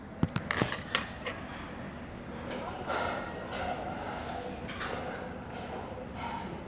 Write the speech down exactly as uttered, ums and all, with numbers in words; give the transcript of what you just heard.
(no speech)